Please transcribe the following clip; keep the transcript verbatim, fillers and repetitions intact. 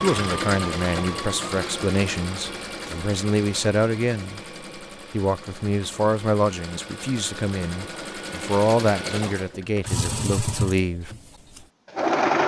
He wasn't the kind of man you'd press for explanations, and presently we set out again. He walked with me as far as my lodgings, refused to come in, and for all that lingered at the gate as if loath to leave.